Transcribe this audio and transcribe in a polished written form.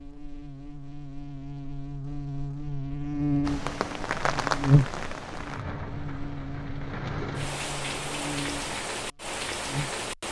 (no speech)